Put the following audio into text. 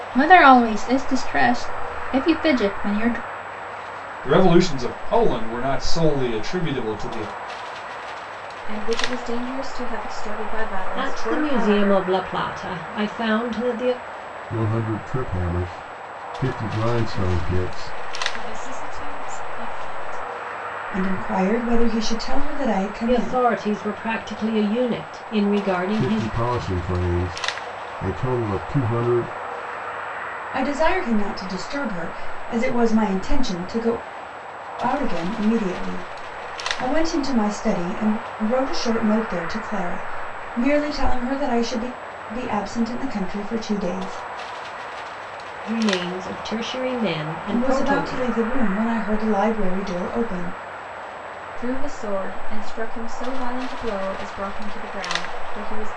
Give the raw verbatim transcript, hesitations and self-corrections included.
Mother always is distressed if you fidget when you're... The revolutions of Poland were not solely attributable to the... And which it was dangerous to have started by violence. At the Museum of La Plata, I found that the... one hundred trip hammers, fifty grindstone kits, the vicissitudes of fate. And inquired whether he should tell her that I had come in. The authorities were practically a unit in regarding fifty his... polishing trays, a total of two hundred... I desired him not to disturb her, as it was my intention to go out again immediately. I went into my study and wrote a short note there to Clara, merely telling her that I should be, be absent in the country for two days. Remains of tertiary men and, and was about to leave the room when I heard the library door open. Drew his sword and struck him so violent a blow as brought him to the ground, where he was